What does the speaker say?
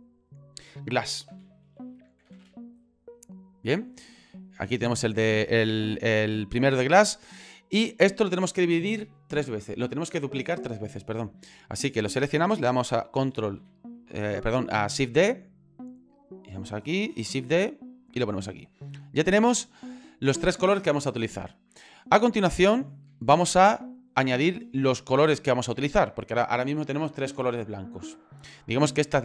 Glass. Bien. Aquí tenemos el primero de Glass. Y esto lo tenemos que dividir 3 veces. Lo tenemos que duplicar 3 veces, perdón. Así que lo seleccionamos, le damos a a Shift D. Y vamos aquí, y Shift D, y lo ponemos aquí. Ya tenemos los 3 colores que vamos a utilizar. A continuación, vamos a añadir los colores que vamos a utilizar, porque ahora mismo tenemos 3 colores blancos. Digamos que esta